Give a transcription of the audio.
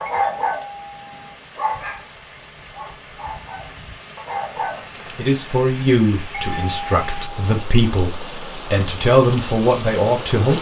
It is for you to instruct the people and to tell them for what they ought to hope